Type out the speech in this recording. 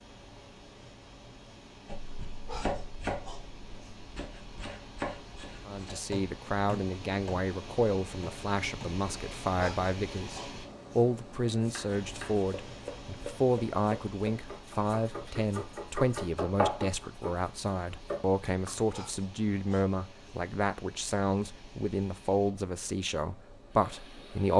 To see the crowd in the gangway recoil from the flash of the musket fired by Vickers. All the prison surged forward, and before the eye could wink, 5, 10, 20 of the most desperate were outside. Or came a sort of subdued murmur, like that which sounds within the folds of a seashell, but in the